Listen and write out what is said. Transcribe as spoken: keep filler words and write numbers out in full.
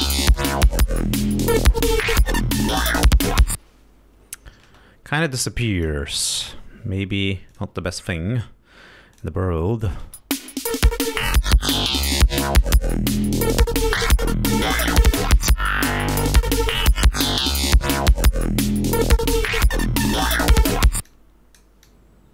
Kind of disappears. Maybe not the best thing in the world.